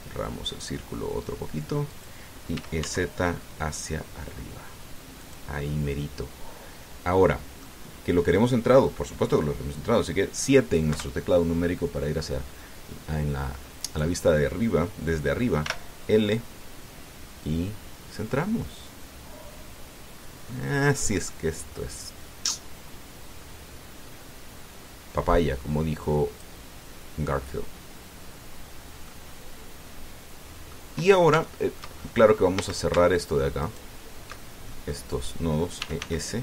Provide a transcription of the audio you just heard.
Cerramos el círculo otro poquito y EZ hacia arriba. Ahí merito. Ahora, que lo queremos centrado, por supuesto que lo queremos centrado, así que 7 en nuestro teclado numérico para ir hacia a la vista de arriba, desde arriba, L y centramos. Así es que esto es papaya, como dijo Garfield. Y ahora, claro que vamos a cerrar esto de acá, estos nodos ES